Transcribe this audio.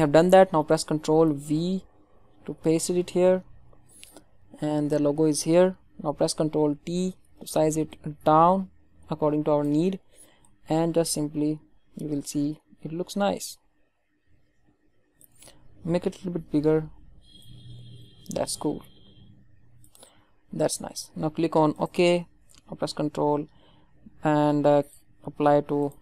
have done that. Now press Ctrl V to paste it here, and the logo is here. Now press Ctrl T to size it down according to our need, and just simply you will see it looks nice. Make it a little bit bigger. That's cool. That's nice. Now click on OK. Now press Ctrl and apply to